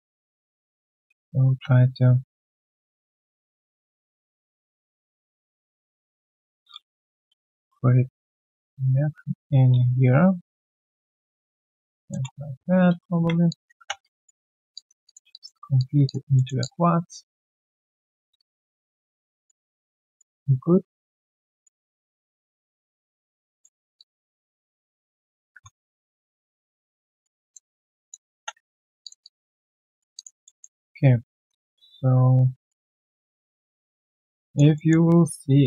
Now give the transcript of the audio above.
We'll try to put it in here, and like that probably. Just complete it into a quad. Good. Okay, so if you will see